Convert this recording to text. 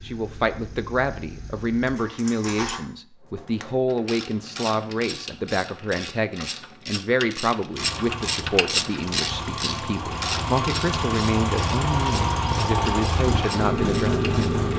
She will fight with the gravity of remembered humiliations, with the whole awakened Slav race at the back of her antagonist, and very probably with the support of the English-speaking people. Monte Cristo remained as unmoved as if the reproach had not been addressed to him.